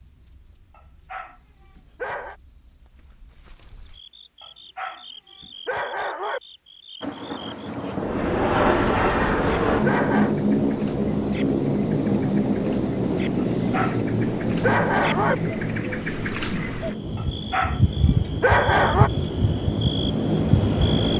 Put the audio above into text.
(no speech)